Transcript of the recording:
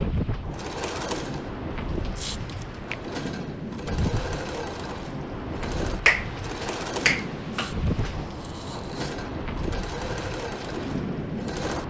(no speech)